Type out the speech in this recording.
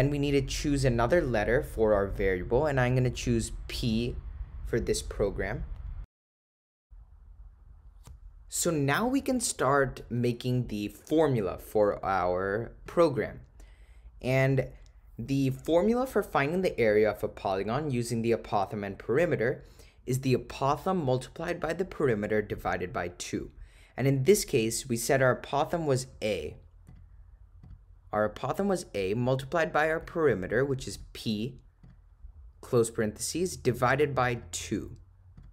And we need to choose another letter for our variable, and I'm going to choose P for this program. So now we can start making the formula for our program. And the formula for finding the area of a polygon using the apothegm and perimeter is the apothegm multiplied by the perimeter divided by 2. And in this case, we said our apothegm was A. Our apothegm was A multiplied by our perimeter, which is P, close parentheses, divided by 2.